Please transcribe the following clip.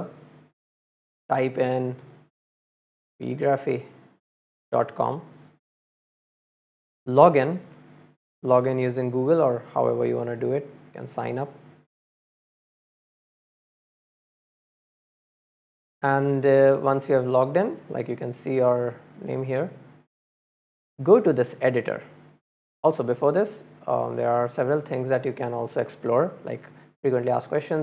type in pgraphy.com, log in using Google or however you want to do it. You can sign up, and once you have logged in, like you can see our name here, go to this editor. Also before this, there are several things that you can also explore, like frequently asked questions.